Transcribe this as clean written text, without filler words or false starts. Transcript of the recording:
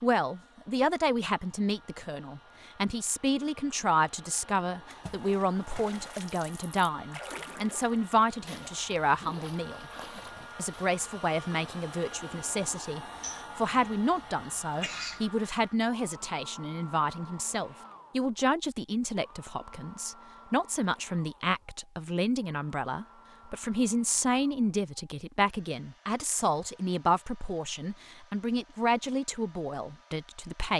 Well, the other day we happened to meet the Colonel, and he speedily contrived to discover that we were on the point of going to dine, and so invited him to share our humble meal, as a graceful way of making a virtue of necessity, for had we not done so, he would have had no hesitation in inviting himself. You will judge of the intellect of Hopkins, not so much from the act of lending an umbrella, but from his insane endeavour to get it back again. Add salt in the above proportion and bring it gradually to a boil, to the paste.